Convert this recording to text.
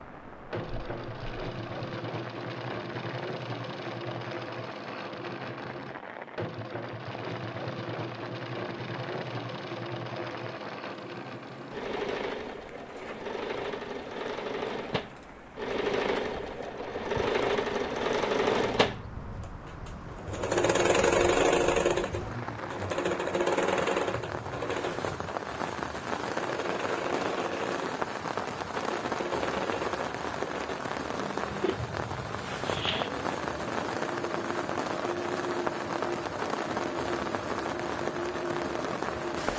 (no speech)